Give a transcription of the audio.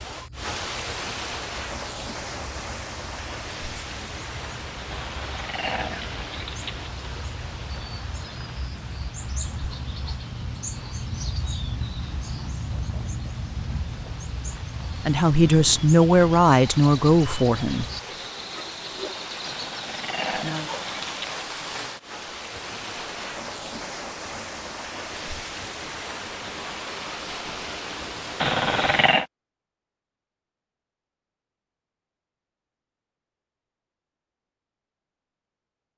And how he durst nowhere ride nor go for him.